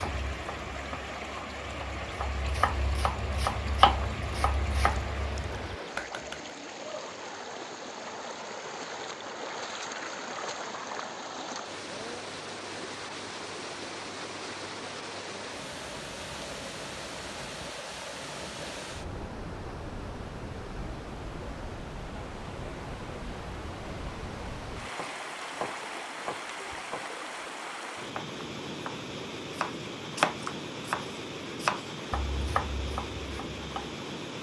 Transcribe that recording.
(no speech)